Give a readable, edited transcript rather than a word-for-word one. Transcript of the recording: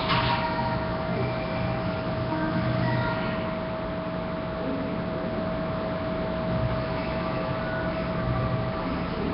(no speech)